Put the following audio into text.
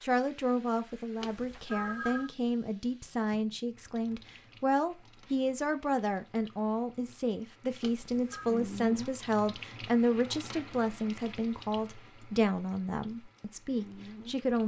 Charlotte drove off with elaborate care. Then came a deep sigh, and she exclaimed, "Well, he is our brother, and all is safe." The feast in its fullest sense was held, and the richest of blessings had been called down on them. Speak she could